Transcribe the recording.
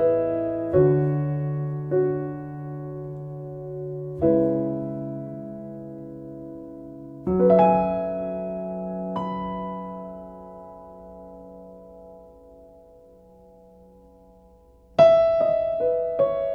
(no speech)